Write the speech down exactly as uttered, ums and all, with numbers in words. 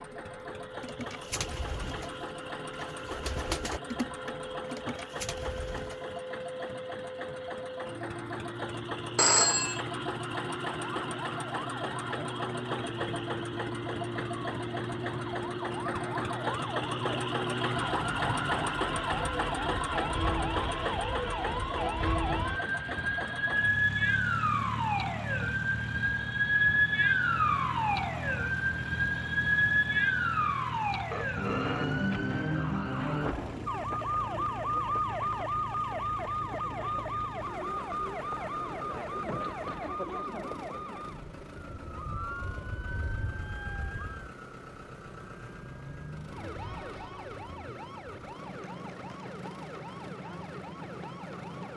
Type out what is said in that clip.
(no speech)